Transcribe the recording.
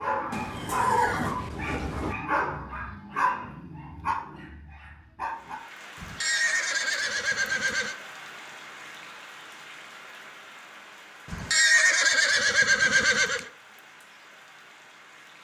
(no speech)